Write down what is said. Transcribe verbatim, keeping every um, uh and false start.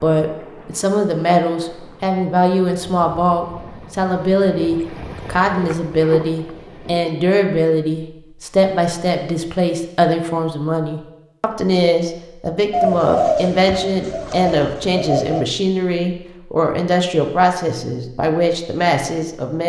But some of the metals having value in small bulk, solubility, cognizability, and durability step-by-step displaced other forms of money. Often is a victim of invention and of changes in machinery or industrial processes by which the masses of men